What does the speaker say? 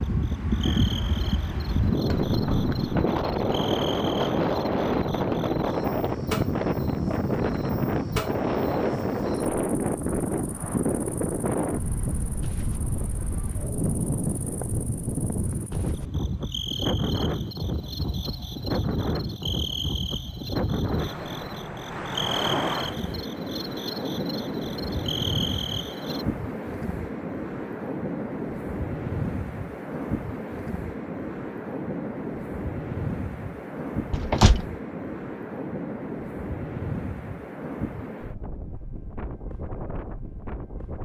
(no speech)